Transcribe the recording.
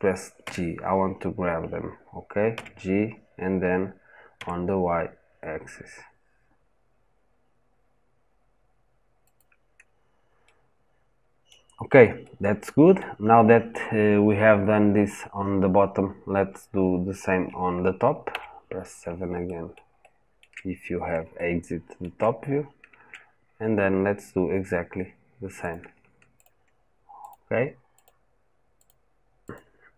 press G. I want to grab them. Okay, G, and then on the Y axis. Okay, that's good. Now that we have done this on the bottom, let's do the same on the top. Press 7 again if you have exit the top view, and then let's do exactly the same. Okay,